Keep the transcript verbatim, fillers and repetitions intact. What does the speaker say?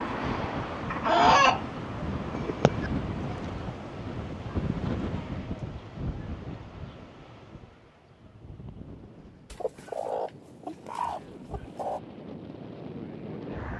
(no speech)